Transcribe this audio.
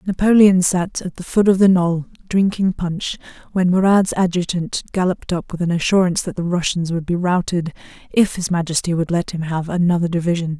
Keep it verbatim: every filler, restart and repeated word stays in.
Napoleon sat at the foot of the knoll, drinking punch, when Murad's adjutant galloped up with an assurance that the Russians would be routed if His Majesty would let him have another division.